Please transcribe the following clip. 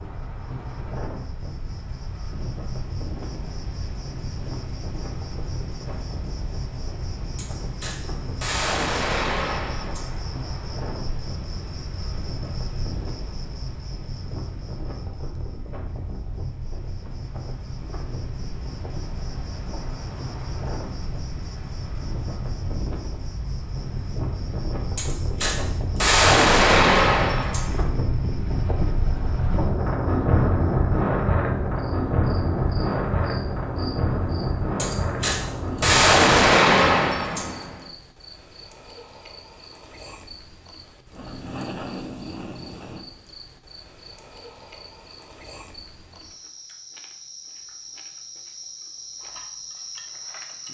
(no speech)